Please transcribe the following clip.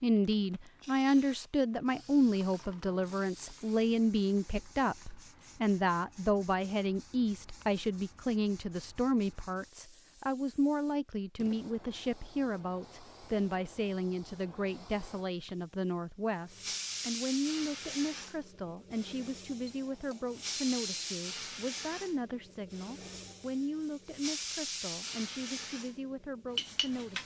Indeed, I understood that my only hope of deliverance lay in being picked up, and that, though by heading east I should be clinging to the stormy parts, I was more likely to meet with a ship hereabouts than by sailing into the great desolation of the northwest. And when you looked at Miss Crystal, and she was too busy with her brooch to notice you, was that another signal? When you looked at Miss Crystal, and she was too busy with her brooch to notice